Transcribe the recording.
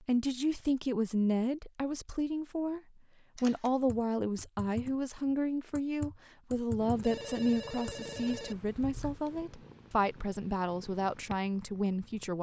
And did you think it was Ned I was pleading for, when all the while it was I who was hungering for you with a love that sent me across the seas to rid myself of it? Fight present battles without trying to win future ones.